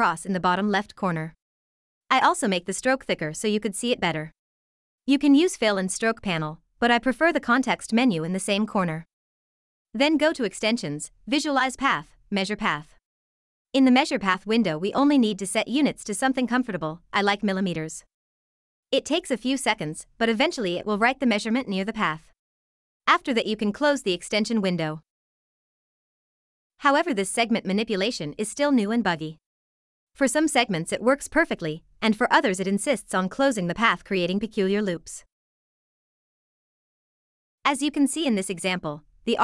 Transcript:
cross in the bottom left corner. I also make the stroke thicker so you could see it better. You can use fill and stroke panel, but I prefer the context menu in the same corner. Then go to Extensions, Visualize Path, Measure Path. In the Measure Path window we only need to set units to something comfortable. I like millimeters. It takes a few seconds, but eventually it will write the measurement near the path. After that you can close the extension window. However, this segment manipulation is still new and buggy. For some segments it works perfectly, and for others it insists on closing the path, creating peculiar loops. As you can see in this example,